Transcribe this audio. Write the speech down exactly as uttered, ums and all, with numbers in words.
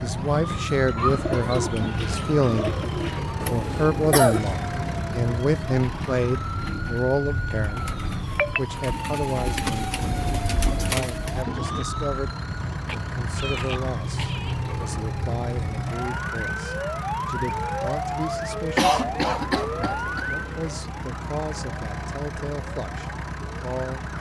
His wife shared with her husband his feeling for her brother-in-law, and with him played the role of parent, which had otherwise been, I have just discovered a considerable loss, was the reply in a grieved voice. She didn't want to be suspicious. What was the cause of that telltale flush? All